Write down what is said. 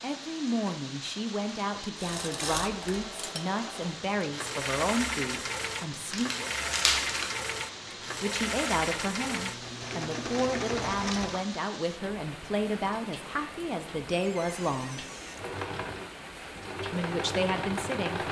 Every morning she went out to gather dried roots, nuts, and berries for her own food and sweetness, which she ate out of her hand, and the poor little animal went out with her and played about as happy as the day was long. In which they had been sitting,